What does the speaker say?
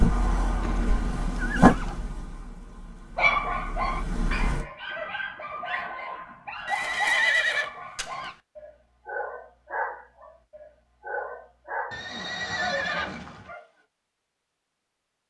(no speech)